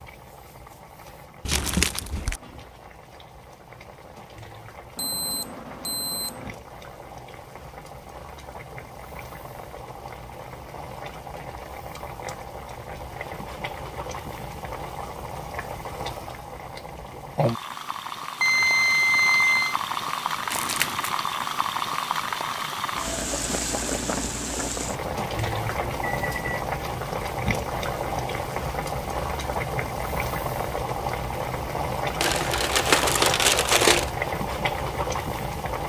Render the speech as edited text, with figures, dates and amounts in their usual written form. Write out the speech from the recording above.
(no speech)